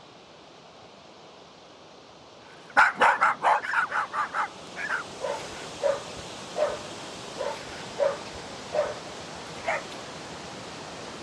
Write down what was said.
(no speech)